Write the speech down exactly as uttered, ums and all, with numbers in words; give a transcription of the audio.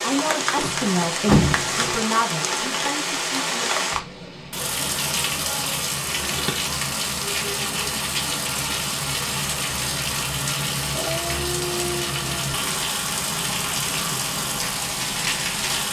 I know an Eskimo in Copenhagen. I'm trying to keep